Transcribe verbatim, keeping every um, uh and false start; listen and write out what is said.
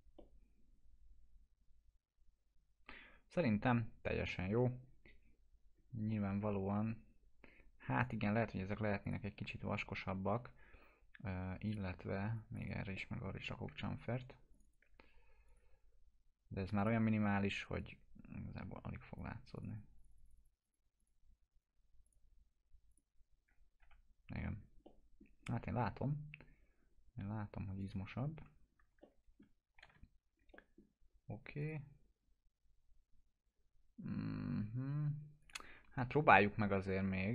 Szerintem teljesen jó. Nyilvánvalóan, hát igen, lehet, hogy ezek lehetnének egy kicsit vaskosabbak, uh, illetve még erre is, meg arra is rakok chamfert. De ez már olyan minimális, hogy igazából alig fog látszódni. Igen. Hát én látom. Én látom, hogy izmosabb. Oké. Okay. Mm-hmm. Hát próbáljuk meg azért még.